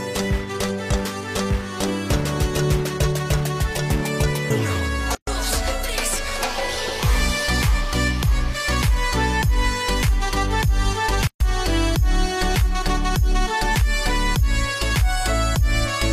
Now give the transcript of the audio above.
(no speech)